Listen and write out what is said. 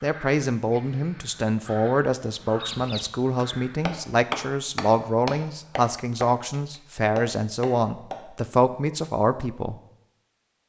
Their praise emboldened him to stand forward as their spokesman at schoolhouse meetings, lectures, log rollings, huskings auctions, fairs, and so on, the folk meets of our people.